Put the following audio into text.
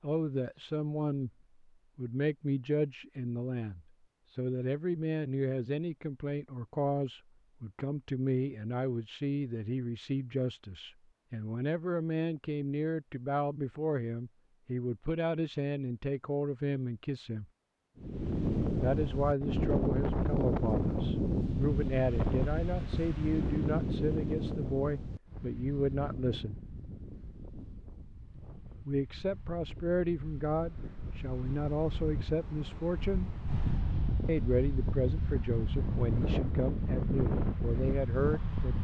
Oh, that some one would make me judge in the land, so that every man who has any complaint or cause would come to me, and I would see that he received justice. And whenever a man came near to bow before him, he would put out his hand and take hold of him and kiss him. That is why this trouble has come upon us." Reuben added, "Did I not say to you, do not sin against the boy? But you would not listen." We accept prosperity from God. Shall we not also accept misfortune? They made ready the present for Joseph when he should come at noon, for they had heard that